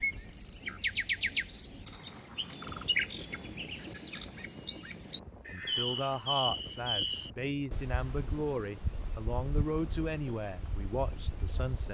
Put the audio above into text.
And filled our hearts as, bathed in amber glory, along the road to anywhere we watched the sunset.